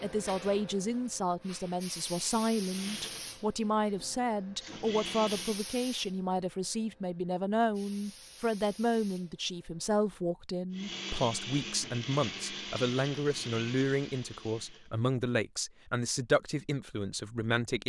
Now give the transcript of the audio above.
At this outrageous insult, Mr. Menzies was silent. What he might have said, or what further provocation he might have received may be never known, for at that moment the chief himself walked in. Past weeks and months of a languorous and alluring intercourse among the lakes, and the seductive influence of romantic